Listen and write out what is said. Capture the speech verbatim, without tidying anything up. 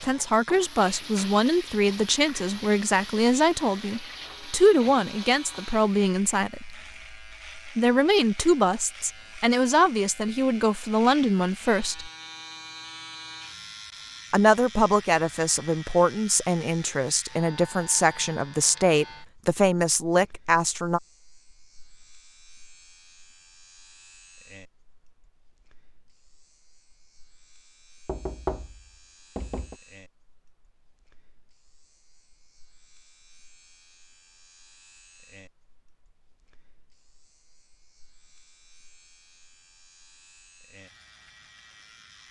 Since Harker's bust was one in three, the chances were exactly as I told you, two to one against the pearl being inside it. There remained two busts, and it was obvious that he would go for the London one first. Another public edifice of importance and interest in a different section of the state, the famous Lick Astronaut.